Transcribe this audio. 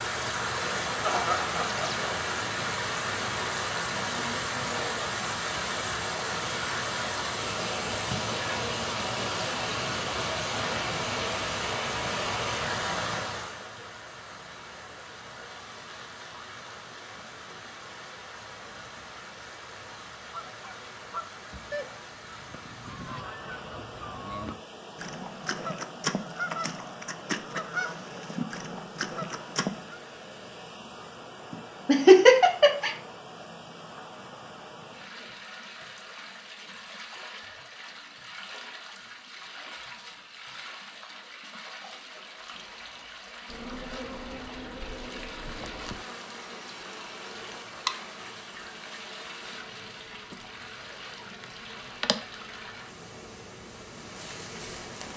(no speech)